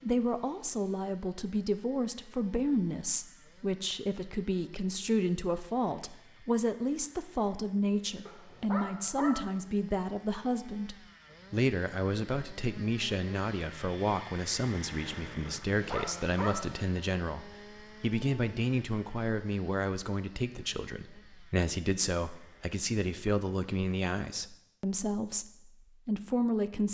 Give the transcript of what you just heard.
They were also liable to be divorced for barrenness, which, if it could be construed into a fault, was at least the fault of nature, and might sometimes be that of the husband. Later, I was about to take Misha and Nadia for a walk when a summons reached me from the staircase that I must attend the general. He began by deigning to inquire of me where I was going to take the children, and as he did so, I could see that he failed to look me in the eyes. Themselves, and formerly